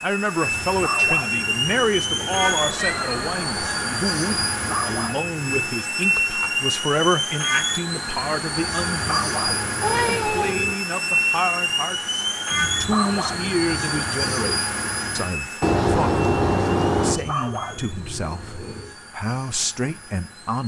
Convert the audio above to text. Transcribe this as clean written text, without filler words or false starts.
I remember a fellow at Trinity, the merriest of all our set at Owain, who, alone with his ink pot, was forever enacting the part of the unhappy, complaining of the hard hearts and tuneless ears of his generation. Silent, thoughtful, saying to himself, how straight and honest